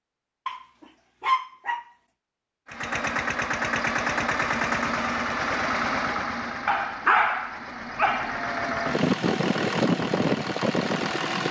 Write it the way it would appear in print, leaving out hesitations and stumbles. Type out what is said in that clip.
(no speech)